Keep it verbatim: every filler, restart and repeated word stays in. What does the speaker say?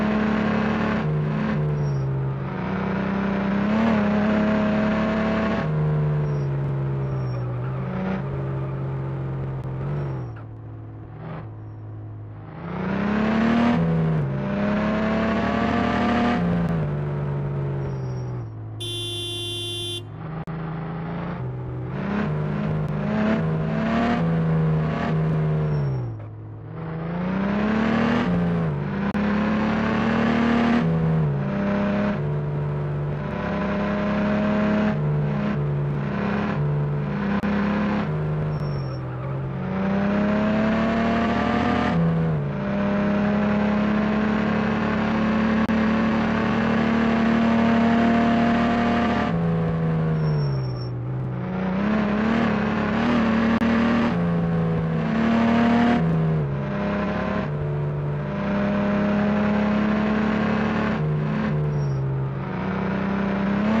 (no speech)